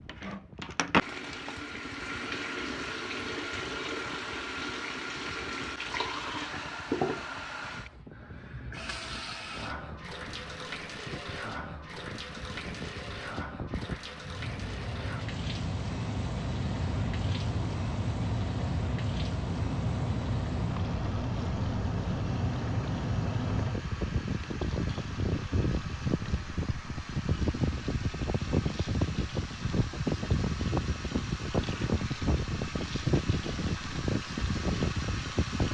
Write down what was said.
(no speech)